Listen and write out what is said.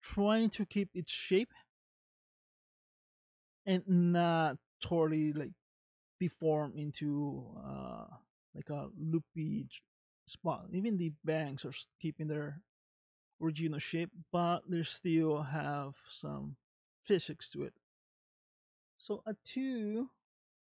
trying to keep its shape and not totally like deform into like a loopy spot. Even the bangs are keeping their original shape, but they still have some physics to it. So a 2